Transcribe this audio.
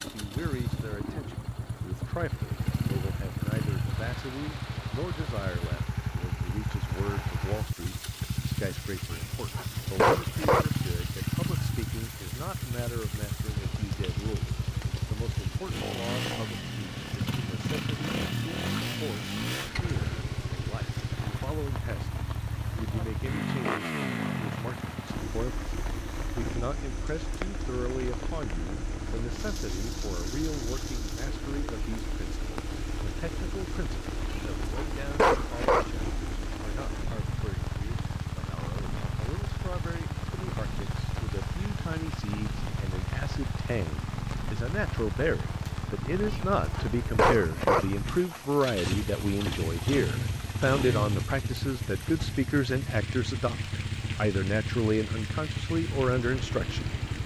He wearies their attention with trifles they will have neither capacity nor desire left when he reaches word of Wall Street skyscraper importance. But let it be understood that public speaking is not a matter of mastering a few dead rules. The most important law of public speech is the necessity of speech, force, fear, and life. The following passage, would you make any changes with markings or emphasis? We cannot impress too thoroughly upon you the necessity for a real working mastery of these principles. The technical principles that lay down in all the chapters are not arbitrary creations but our own. A little strawberry up in the Arctic with a few tiny seeds and an acid tang is a natural berry, but it is not to be compared with the improved variety that we enjoy here, founded on the practices that good speakers and actors adopt, either naturally and unconsciously or under instruction.